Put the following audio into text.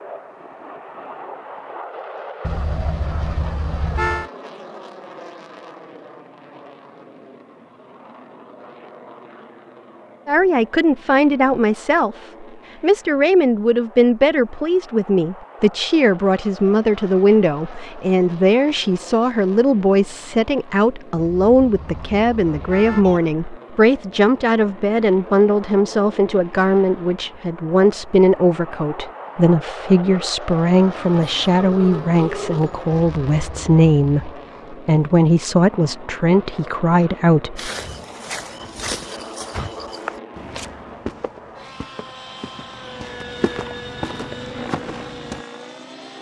Sorry I couldn't find it out myself. Mr. Raymond would have been better pleased with me. The cheer brought his mother to the window, and there she saw her little boy setting out alone with the cab in the gray of morning. Braith jumped out of bed and bundled himself into a garment which had once been an overcoat. Then a figure sprang from the shadowy ranks and called West's name. And when he saw it was Trent, he cried out,